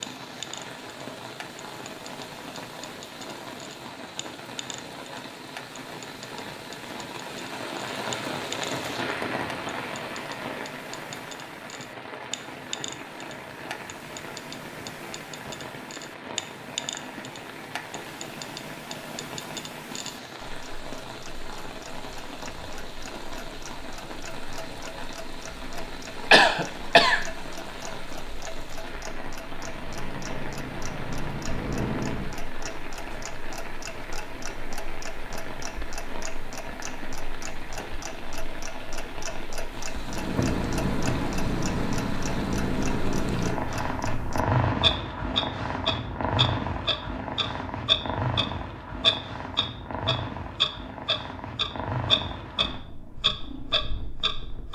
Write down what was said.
(no speech)